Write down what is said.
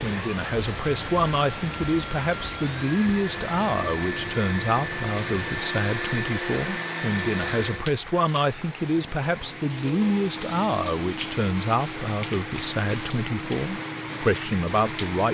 When dinner has oppressed one, I think it is perhaps the gloomiest hour which turns up out of the sad 24. When dinner has oppressed one, I think it is perhaps the gloomiest hour which turns up out of the sad 24. Question about the right